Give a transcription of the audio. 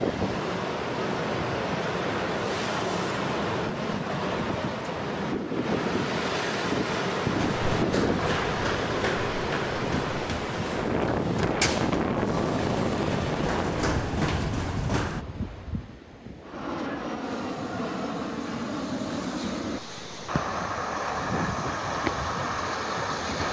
(no speech)